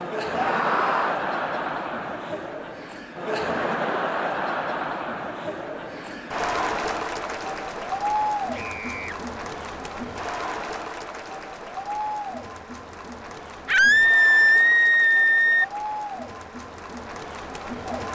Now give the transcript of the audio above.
(no speech)